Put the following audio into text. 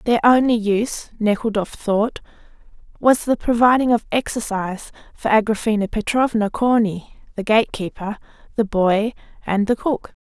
Their only use, Nekhludoff thought, was the providing of exercise for Agrafena Petrovna Korny, the gatekeeper, the boy, and the cook.